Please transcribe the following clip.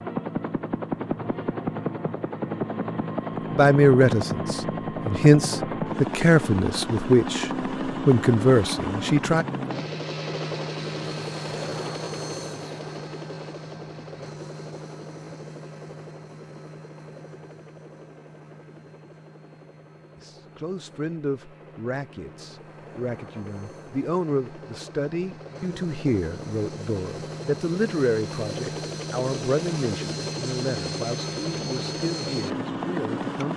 by mere reticence, and hence the carefulness with which, when conversing, she tried. Close friend of Racket, you know, the owner of the study. "You to hear," wrote Dora, "that the literary project our brother mentioned in a letter whilst we were still here is really to come